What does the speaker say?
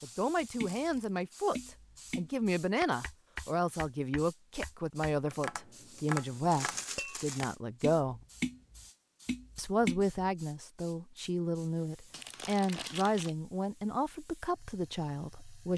But throw my 2 hands and my foot, and give me a banana, or else I'll give you a kick with my other foot." The image of wax did not let go. This was with Agnes, though she little knew it, and, rising, went and offered the cup to the child,